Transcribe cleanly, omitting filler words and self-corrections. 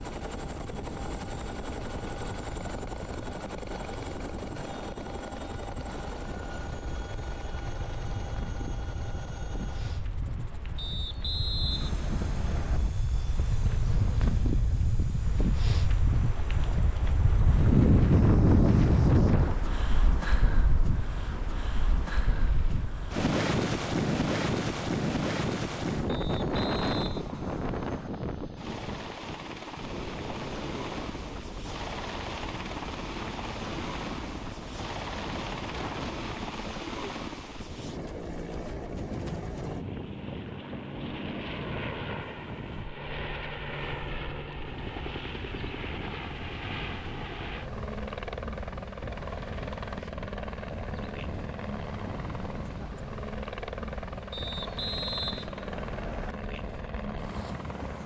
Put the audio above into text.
(no speech)